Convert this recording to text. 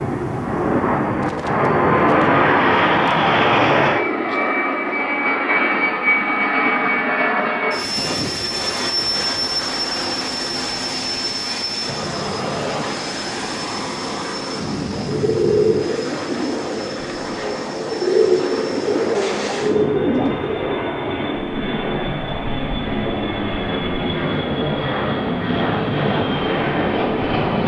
(no speech)